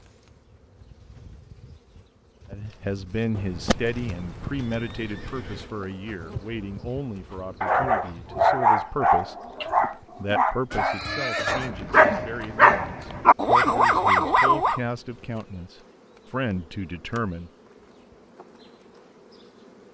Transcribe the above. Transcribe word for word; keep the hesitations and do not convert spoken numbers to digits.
Has been his steady and premeditated purpose for a year, waiting only for opportunity to serve his purpose. That purpose itself changes his very limbs, alters his whole cast of countenance. Friend to determine.